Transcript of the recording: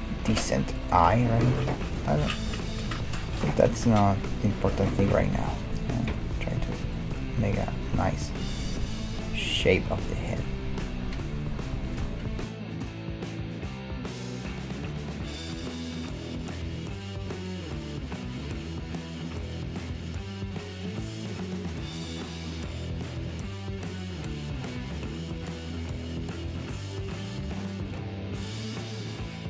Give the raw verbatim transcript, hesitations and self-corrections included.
decent eye, right? I don't, but that's not the important thing right now. I'm trying to make a nice shape of the head.